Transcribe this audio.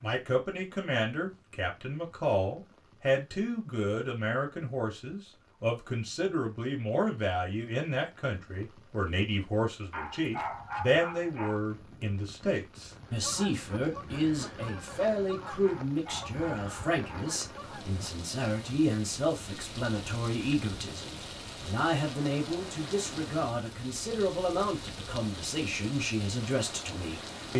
My company commander, Captain McCall, had 2 good American horses of considerably more value in that country, where native horses were cheap, than they were in the States. A Seifert is a fairly crude mixture of frankness, insincerity, and self-explanatory egotism, and I have been able to disregard a considerable amount of the conversation she has addressed to me.